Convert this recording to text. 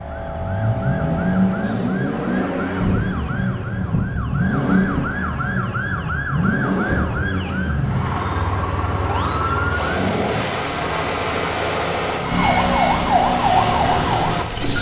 (no speech)